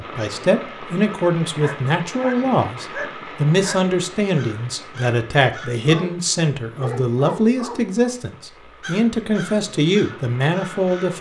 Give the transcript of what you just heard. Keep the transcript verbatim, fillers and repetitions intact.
by step in accordance with natural laws, the misunderstandings that attack the hidden center of the loveliest existence, and to confess to you the manifold effects